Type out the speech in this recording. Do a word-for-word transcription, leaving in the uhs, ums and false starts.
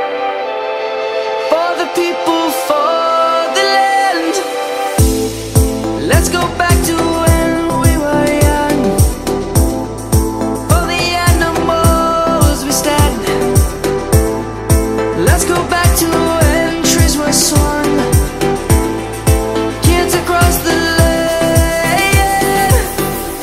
For the people, for the land. Let's go back to when we were young. For the animals we stand. Let's go back to when trees were swung. Kids across the